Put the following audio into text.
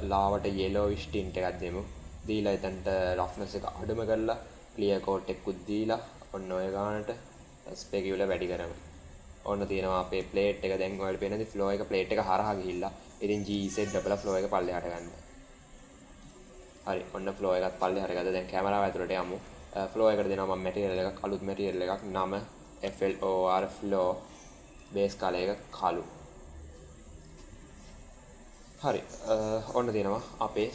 ලාවට yellowish tint එකක් දෙමු. දීලා එතනට roughness එක අඩුම කරලා clear coat එකකුත් දීලා ඔන්න ඔය ගානට specular වැඩි කරමු. ඔන්න තියෙනවා අපේ plate එක. දැන් ඔයාලට පේනද flow එක plate එක හරහා ගිහිල්ලා. ඉතින් GZ දබලා flow එක පල්ලෙහාට ගන්න. හරි ඔන්න flow එකත් පල්ලෙහාට ගත්තා. දැන් කැමරාව ඇතුළට යමු. flow එකට දෙනවා මම material එකක් අලුත් material එකක් නම FLOR flow base color එක කළු. හරි ඔන්න තියෙනවා අපේ